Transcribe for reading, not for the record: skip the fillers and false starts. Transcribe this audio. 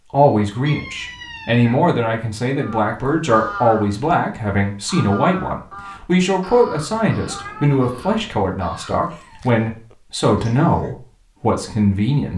always greenish, any more than I can say that blackbirds are always black, having seen a white one. We shall quote a scientist who knew a flesh-colored nostoc when so to know what's convenient.